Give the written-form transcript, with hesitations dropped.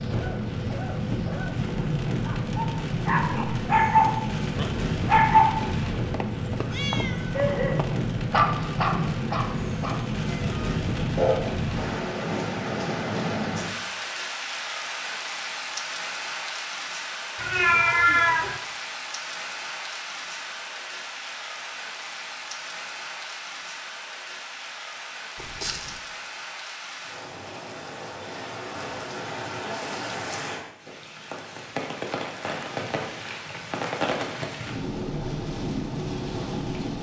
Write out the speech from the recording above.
(no speech)